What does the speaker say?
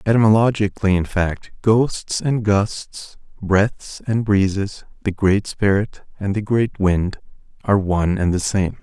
Etymologically, in fact, ghosts and gusts, breaths and breezes, the Great Spirit and the Great Wind are one and the same.